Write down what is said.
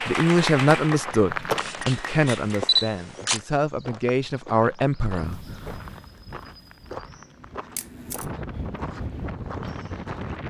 The English have not understood and cannot understand the self-abnegation of our emperor.